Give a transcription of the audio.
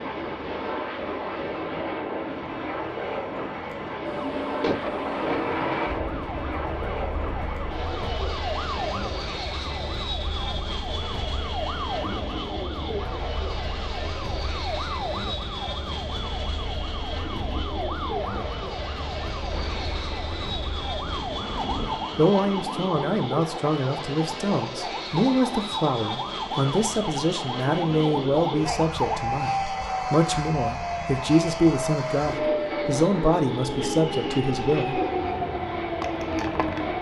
Though I am strong, I am not strong enough to lift stones. Nor is the flower. On this supposition, matter may well be subject to mind. Much more, if Jesus be the Son of God, his own body must be subject to his will.